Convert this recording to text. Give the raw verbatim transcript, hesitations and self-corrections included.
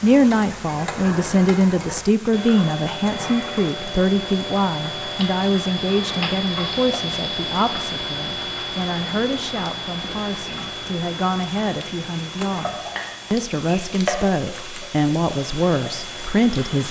Near nightfall we descended into the steep ravine of a handsome creek thirty feet wide, and I was engaged in getting the horses up the opposite hill, when I heard a shout from Parson, who had gone ahead a few hundred yards. Mister Ruskin spoke, and what was worse, printed his